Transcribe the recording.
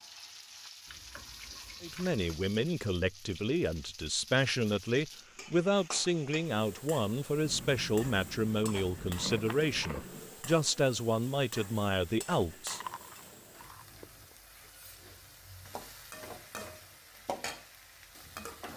Many women collectively and dispassionately, without singling out one for a special matrimonial consideration, just as one might admire the Alps.